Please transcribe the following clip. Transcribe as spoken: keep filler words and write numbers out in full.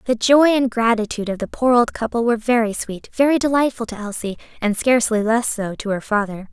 The joy and gratitude of the poor old couple were very sweet, very delightful to Elsie, and scarcely less so to her father.